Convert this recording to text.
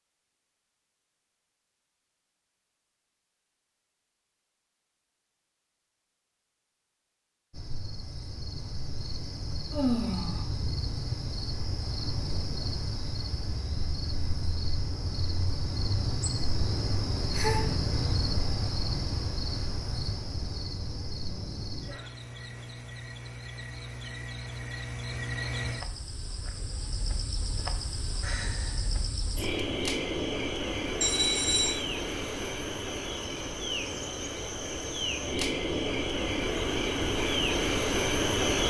(no speech)